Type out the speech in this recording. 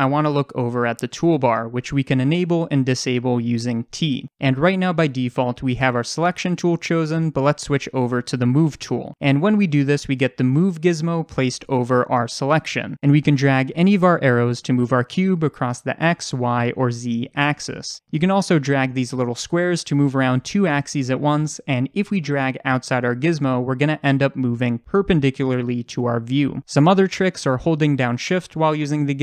I want to look over at the toolbar, which we can enable and disable using T. And right now by default, we have our selection tool chosen, but let's switch over to the move tool. And when we do this, we get the move gizmo placed over our selection. And we can drag any of our arrows to move our cube across the X, Y, or Z axis. You can also drag these little squares to move around 2 axes at once, and if we drag outside our gizmo, we're going to end up moving perpendicularly to our view. Some other tricks are holding down Shift while using the